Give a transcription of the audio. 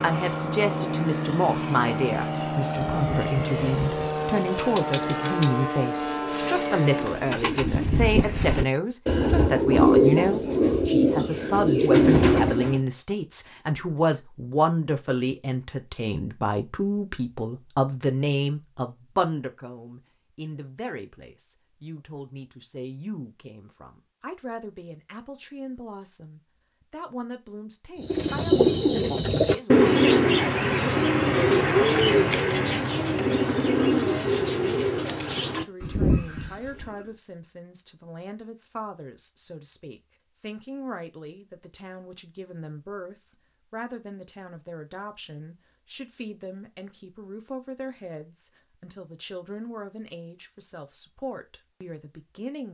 " I have suggested to Mr. Moss, my dear," Mr. Parker intervened, turning towards us with beaming face, " just a little early dinner, say at Stefano's, just as we are, you know. She has a son who has been travelling in the States, and who was wonderfully entertained by 2 people of the name of Bundercombe in the very place you told me to say you came from." " I'd rather be an apple tree in blossom. That one that blooms pink. I only it's best to return the entire tribe of Simpsons to the land of its fathers, so to speak, thinking rightly that the town which had given them birth, rather than the town of their adoption, should feed them and keep a roof over their heads until the children were of an age for self-support. We are the beginning